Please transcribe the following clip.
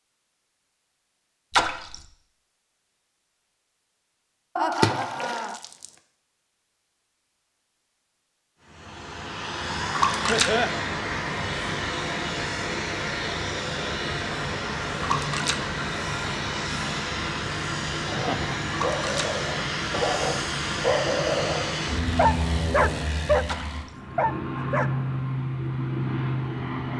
(no speech)